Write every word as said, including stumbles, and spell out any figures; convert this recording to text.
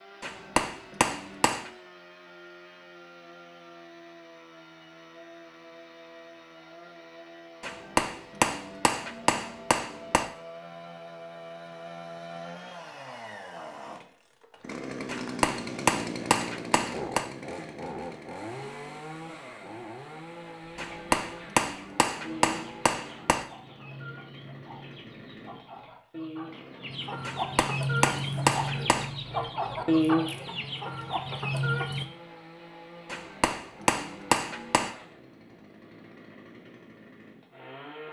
(no speech)